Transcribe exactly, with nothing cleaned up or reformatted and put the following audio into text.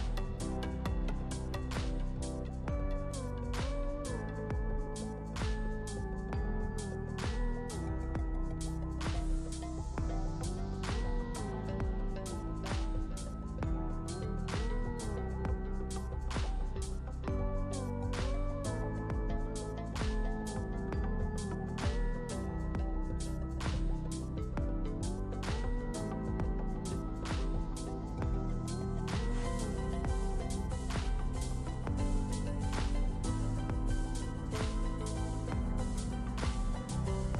(no speech)